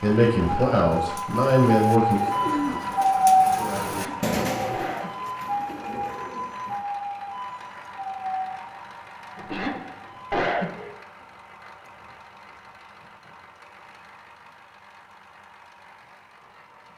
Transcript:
and making plows. 9 men working.